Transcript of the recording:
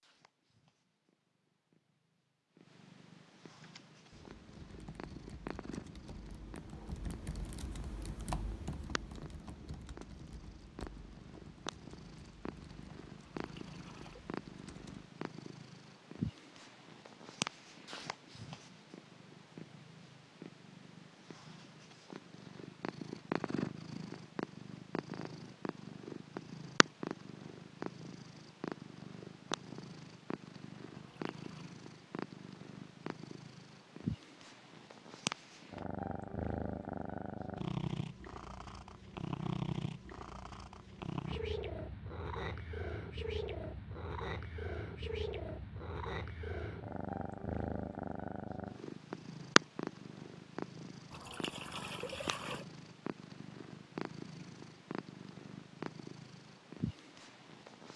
(no speech)